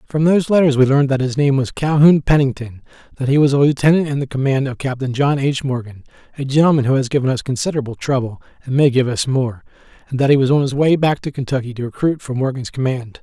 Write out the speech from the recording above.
From those letters we learned that his name was Calhoun Pennington, that he was a lieutenant in the command of Captain John H. Morgan, a gentleman who has given us considerable trouble and may give us more, and that he was on his way back to Kentucky to recruit for Morgan's command.